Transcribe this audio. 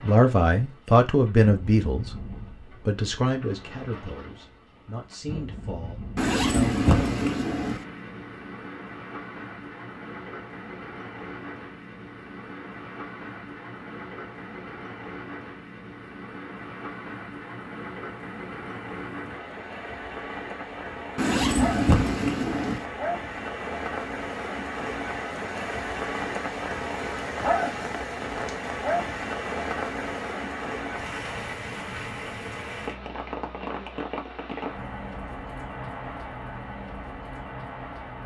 Larvae thought to have been of beetles, but described as caterpillars, not seen to fall.